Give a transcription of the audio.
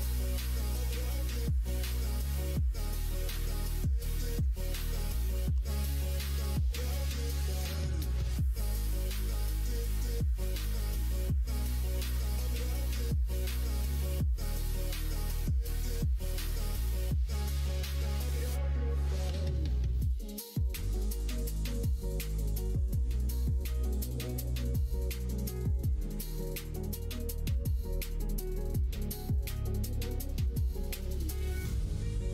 (no speech)